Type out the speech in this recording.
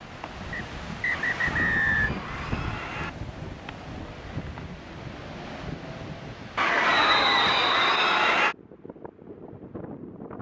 (no speech)